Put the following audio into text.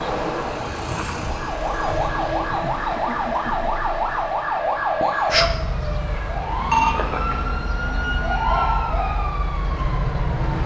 (no speech)